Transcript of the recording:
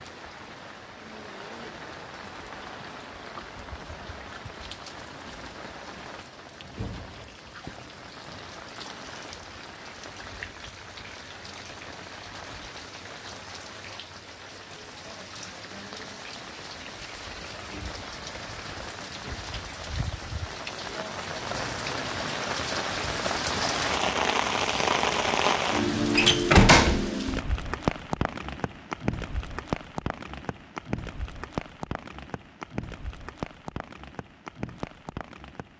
(no speech)